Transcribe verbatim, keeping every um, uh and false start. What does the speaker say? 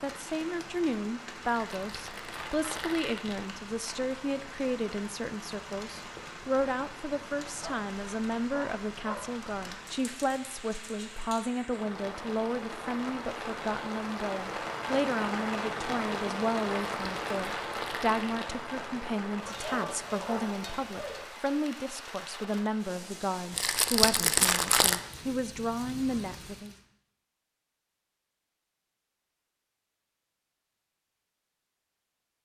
That same afternoon, Baldos, blissfully ignorant of the stir he had created in certain circles, rode out for the first time as a member of the castle guard. She fled swiftly, pausing at the window to lower the friendly but forgotten umbrella. Later on, when the Victoria was well away from the fort, Dagmar took her companion to task for holding in public friendly discourse with a member of the guard, whoever he might be. He was drawing the net with his